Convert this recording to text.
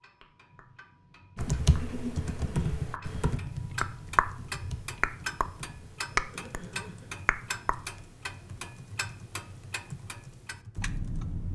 (no speech)